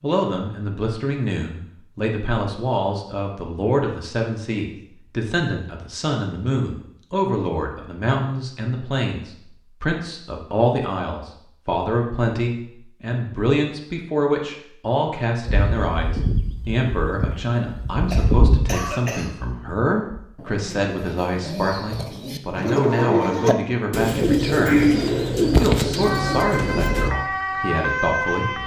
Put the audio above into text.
Below them, in the blistering noon, lay the palace walls of the Lord of the Seven Seas, descendant of the sun and the moon, overlord of the mountains and the plains, prince of all the isles, father of plenty, and brilliance before which all cast down their eyes, the Emperor of China. "I'm supposed to take something from her?" Chris said with his eyes sparkling. "But I know now what I'm going to give her back in return. I feel sort of sorry for that girl," he added thoughtfully.